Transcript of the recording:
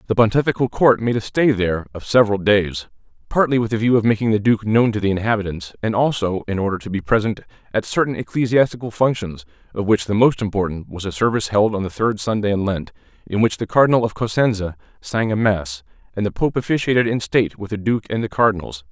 The pontifical court made a stay there of several days, partly with the view of making the duke known to the inhabitants, and also in order to be present at certain ecclesiastical functions, of which the most important was a service held on the 3rd Sunday in Lent, in which the Cardinal of Cosenza sang a mass, and the Pope officiated in state with the duke and the cardinals.